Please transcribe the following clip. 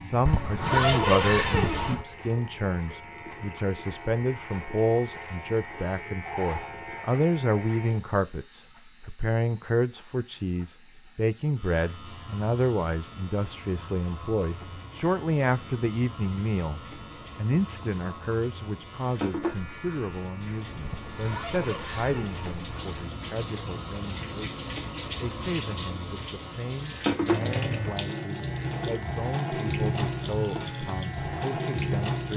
Some are churning butter in sheepskin churns, which are suspended from poles and jerked back and forth. Others are weaving carpets, preparing curds for cheese, baking bread, and otherwise industriously employed. Shortly after the evening meal, an incident occurs which causes considerable amusement, for instead of chiding him for his tragical demonstration, they favor him with the same admiring glances that grown people bestow upon precocious youngsters